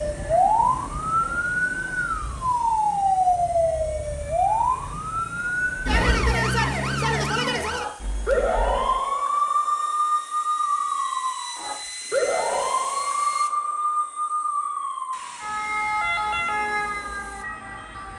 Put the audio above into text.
(no speech)